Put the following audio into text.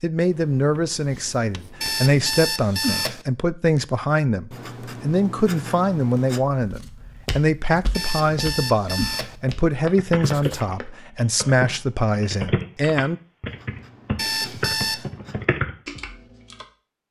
It made them nervous and excited, and they stepped on things and put things behind them, and then couldn't find them when they wanted them. And they packed the pies at the bottom and put heavy things on top and smashed the pies in. And